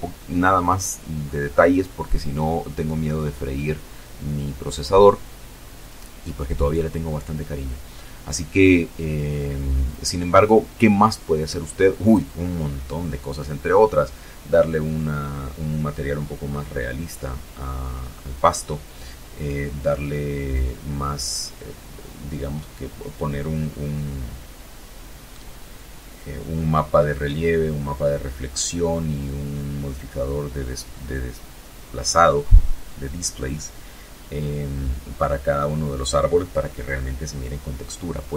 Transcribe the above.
nada más de detalles, porque si no tengo miedo de freír mi procesador, y porque todavía le tengo bastante cariño. Así que, sin embargo, ¿qué más puede hacer usted? Un montón de cosas, entre otras, darle un material un poco más realista al pasto, darle más, digamos que poner un mapa de relieve, un mapa de reflexión y un modificador de desplazado, de displays, para cada uno de los árboles, para que realmente se miren con textura.